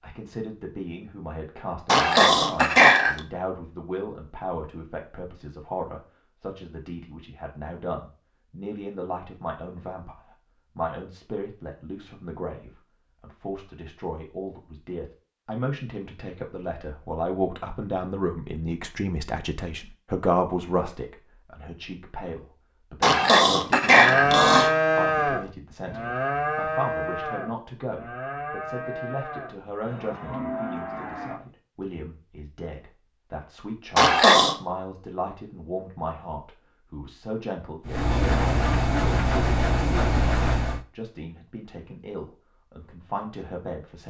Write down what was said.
I considered the being whom I had cast away in my mind as endowed with the will and power to effect purposes of horror, such as the deed which he had now done, nearly in the light of my own vampire, my own spirit let loose from the grave, and forced to destroy all that was dear to me. I motioned him to take up the letter, while I walked up and down the room in the extremest agitation. Her garb was rustic, and her cheek pale, but there was no dignity hardly permitted the sentiment. My father wished her not to go, but said that he left it to her own judgment and feelings to decide. William is dead. That sweet child, whose smiles delighted and warmed my heart, who was so gentle, Justine had been taken ill, and confined to her bed for